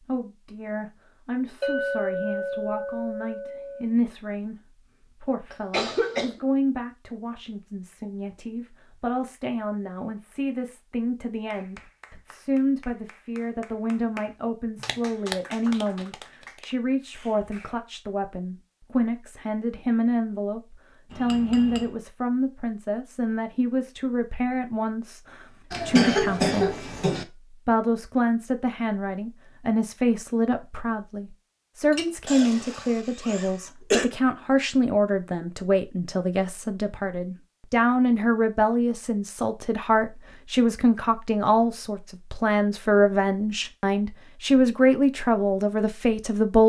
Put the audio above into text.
Oh dear, I'm so sorry he has to walk all night in this rain. Poor fellow. He's going back to Washington soon, Yetive, but I'll stay on now and see this thing to the end. Consumed by the fear that the window might open slowly at any moment, she reached forth and clutched the weapon. Quinnox handed him an envelope, telling him that it was from the princess and that he was to repair at once to the castle. Baldos glanced at the handwriting, and his face lit up proudly. Servants came in to clear the tables, but the Count harshly ordered them to wait until the guests had departed. Down in her rebellious, insulted heart, she was concocting all sorts of plans for revenge. She was greatly troubled over the fate of the bold